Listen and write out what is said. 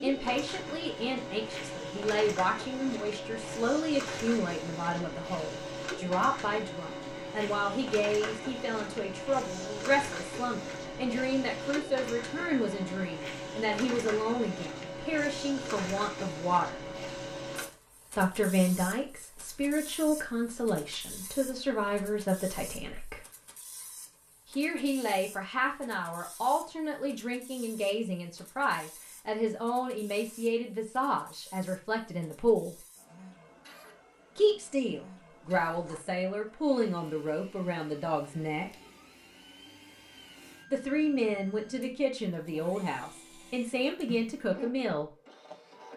Impatiently and anxiously, he lay watching the moisture slowly accumulate in the bottom of the hole, drop by drop. And while he gazed, he fell into a troubled, restless slumber, and dreamed that Crusoe's return was a dream, and that he was alone again, perishing for want of water. Dr. Van Dyke's Spiritual Consolation to the Survivors of the Titanic. Here he lay for half an hour, alternately drinking and gazing in surprise at his own emaciated visage as reflected in the pool. "Keep still," growled the sailor, pulling on the rope around the dog's neck. The three men went to the kitchen of the old house, and Sam began to cook a meal.